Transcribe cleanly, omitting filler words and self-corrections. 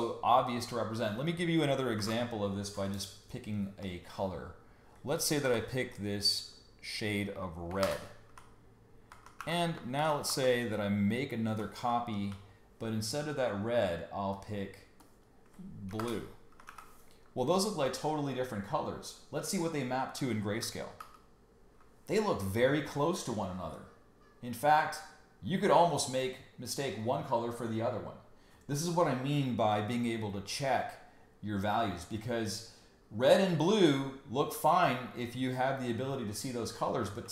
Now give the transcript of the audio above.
obvious to represent. Let me give you another example of this by just picking a color. Let's say that I pick this shade of red. And now let's say that I make another copy, but instead of that red, I'll pick blue. Well, those look like totally different colors. Let's see what they map to in grayscale. They look very close to one another. In fact, you could almost mistake one color for the other one. This is what I mean by being able to check your values, because red and blue look fine if you have the ability to see those colors, but